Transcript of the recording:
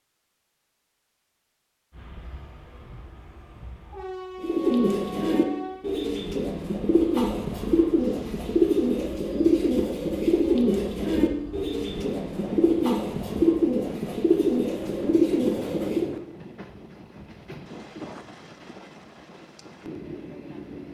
(no speech)